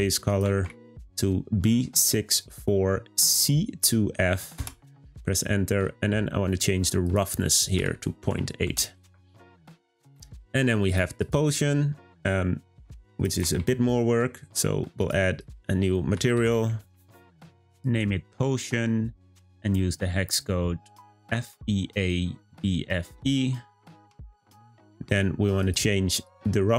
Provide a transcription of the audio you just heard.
base color to B64C2F, press enter, and then I want to change the roughness here to 0.8. And then we have the potion, which is a bit more work. So we'll add a new material, name it potion, and use the hex code FEABFE. Then we want to change the roughness